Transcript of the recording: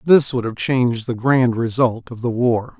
This would have changed the grand result of the war.